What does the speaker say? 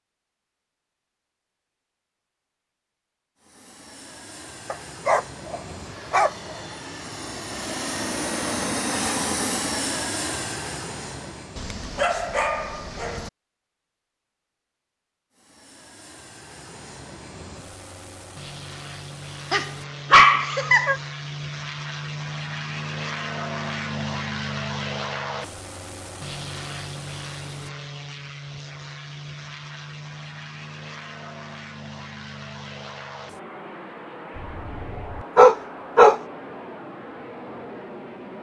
(no speech)